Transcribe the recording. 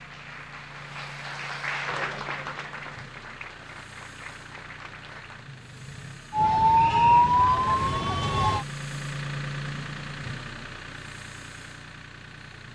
(no speech)